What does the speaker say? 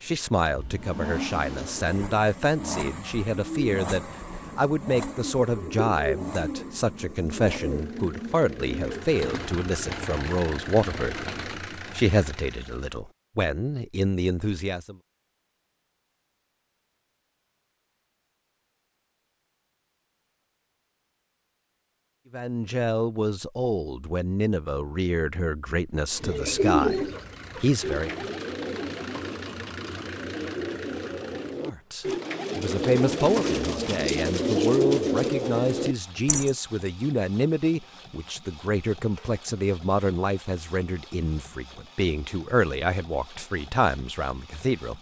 She smiled to cover her shyness, and I fancied she had a fear that I would make the sort of gibe that such a confession could hardly have failed to elicit from Rose Waterford. She hesitated a little, when, in the enthusiasm Evangel was old when Nineveh reared her greatness to the sky. He's very smart. He was a famous poet in his day, and the world recognized his genius with a unanimity which the greater complexity of modern life has rendered infrequent. Being too early, I had walked 3 times round the cathedral.